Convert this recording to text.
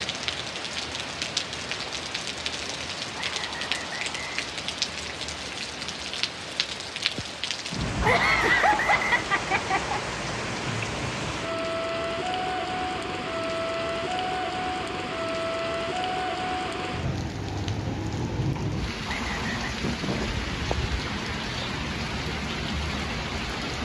(no speech)